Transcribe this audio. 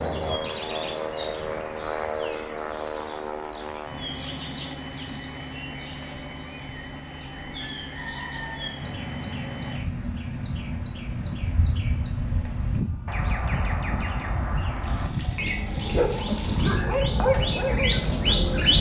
(no speech)